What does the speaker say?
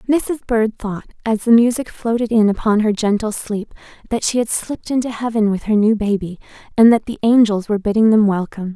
Mrs. Bird thought, as the music floated in upon her gentle sleep, that she had slipped into heaven with her new baby, and that the angels were bidding them welcome.